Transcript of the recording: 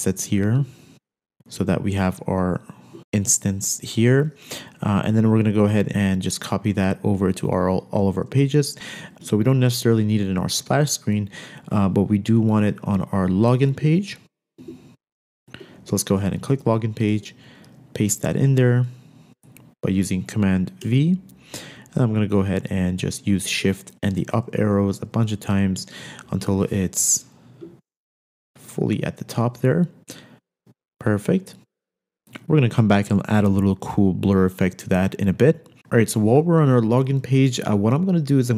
assets here so that we have our instance here, and then we're going to go ahead and just copy that over to all of our pages. So we don't necessarily need it in our splash screen, but we do want it on our login page. So let's go ahead and click login page, paste that in there by using Command V. And I'm going to go ahead and just use Shift and the up arrows a bunch of times until it's fully at the top there. Perfect. We're going to come back and add a little cool blur effect to that in a bit. All right, so while we're on our login page, what I'm going to do is I'm